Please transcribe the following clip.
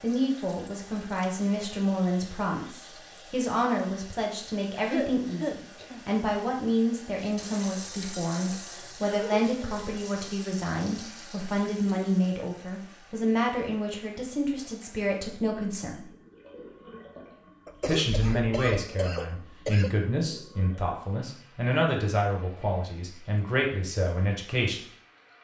The needful was comprised in Mr. Morland's promise. His honour was pledged to make everything easy, and by what means their income was to be formed, whether landed property were to be resigned, or funded money made over, was a matter in which her disinterested spirit took no concern. Deficient in many ways, Caroline, in goodness, in thoughtfulness, and in other desirable qualities, and greatly so in education.